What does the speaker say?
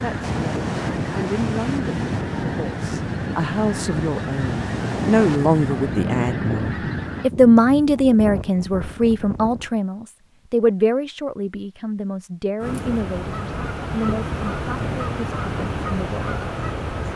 And in London, of course, a house of your own, no longer with the Admiral. If the mind of the Americans were free from all trammels, they would very shortly become the most daring innovators and the most unpopular participants in the world.